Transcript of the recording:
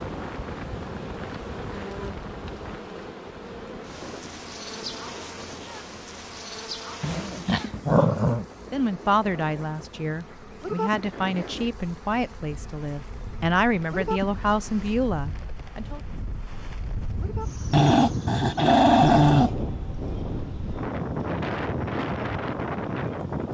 Then when Father died last year, we had to find a cheap and quiet place to live. And I remembered the yellow house in Beulah. I told